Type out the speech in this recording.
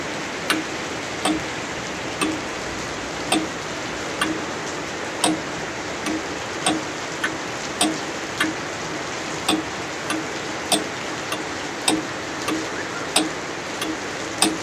(no speech)